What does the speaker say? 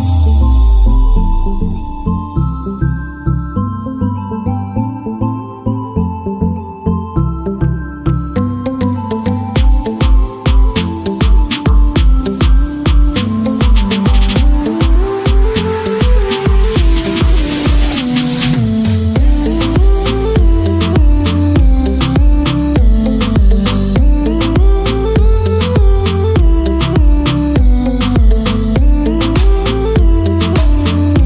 (no speech)